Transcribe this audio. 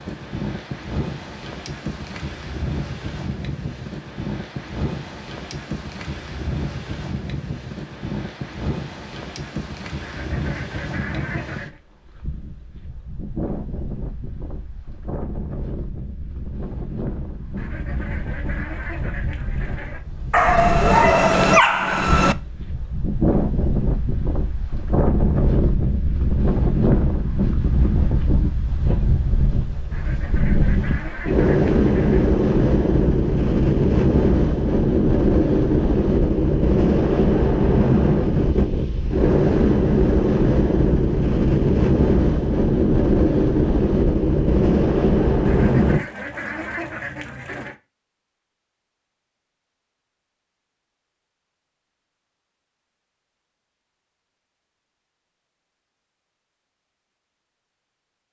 (no speech)